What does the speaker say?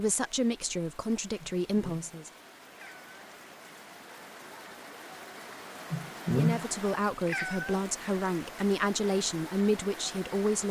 It was such a mixture of contradictory impulses. The inevitable outgrowth of her blood, her rank, and the adulation amid which she had always